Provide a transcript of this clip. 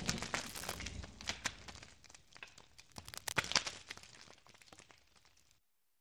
(no speech)